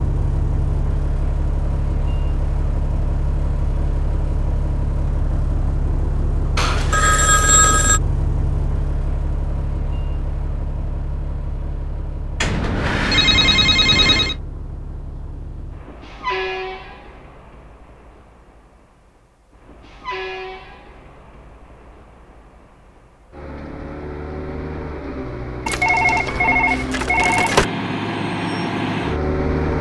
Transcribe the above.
(no speech)